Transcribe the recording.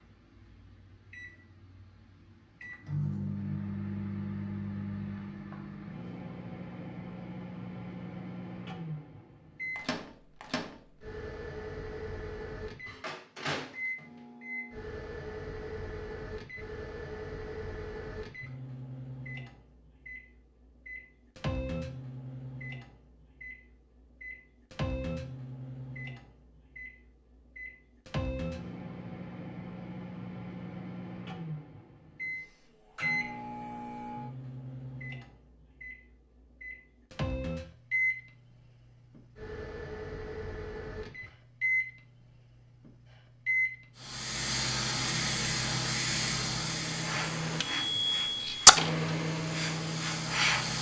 (no speech)